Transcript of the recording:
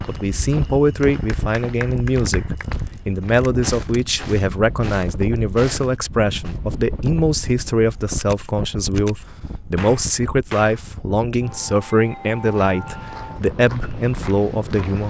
What we see in poetry, we find again in music, in the melodies of which we have recognized the universal expression of the inmost history of the self-conscious will, the most secret life, longing, suffering, and delight, the ebb and flow of the human